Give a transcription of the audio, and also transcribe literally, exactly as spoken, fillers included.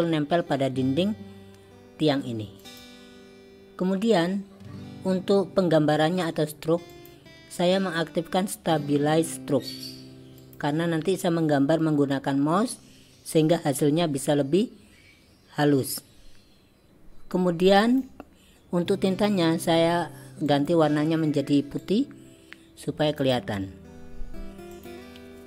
nempel pada dinding tiang ini. Kemudian untuk penggambarannya atau stroke, saya mengaktifkan stabilize stroke karena nanti saya menggambar menggunakan mouse sehingga hasilnya bisa lebih halus. Kemudian untuk tintanya saya ganti warnanya menjadi putih supaya kelihatan.